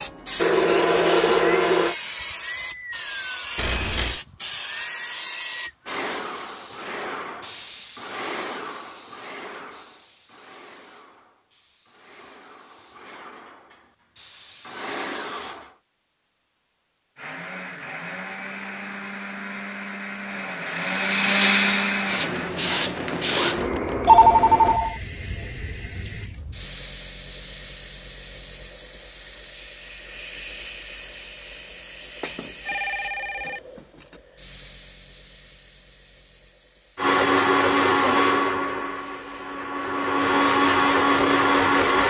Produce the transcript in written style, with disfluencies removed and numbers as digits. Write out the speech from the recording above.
(no speech)